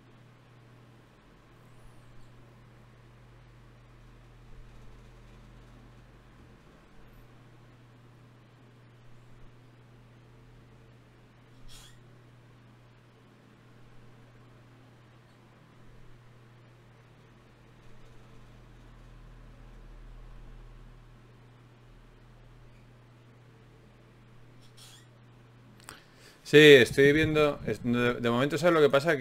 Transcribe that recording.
Sí, estoy viendo. De momento, ¿sabes lo que pasa?